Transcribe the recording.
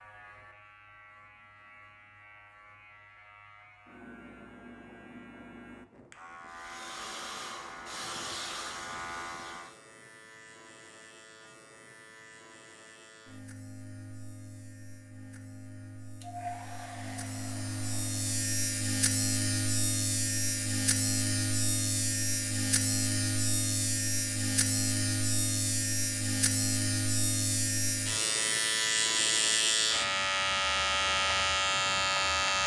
(no speech)